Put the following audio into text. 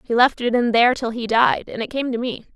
He left it in there till he died, and it came to me.